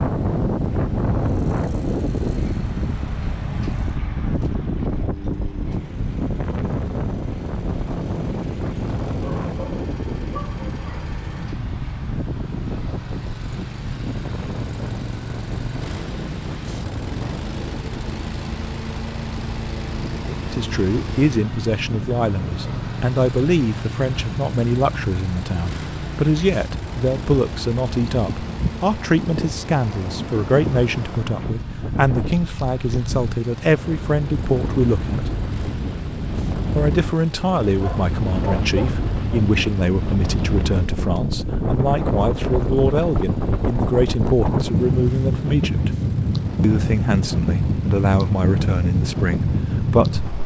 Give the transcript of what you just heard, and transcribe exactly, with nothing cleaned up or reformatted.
It is true, he is in possession of the islanders, and I believe the French have not many luxuries in the town, but as yet their bullocks are not eat up. Our treatment is scandalous for a great nation to put up with, and the King's flag is insulted at every friendly port we look at. For I differ entirely with my Commander-in-Chief, in wishing they were permitted to return to France, and likewise with Lord Elgin, in the great importance of removing them from Egypt. I do the thing handsomely, and allow of my return in the spring, but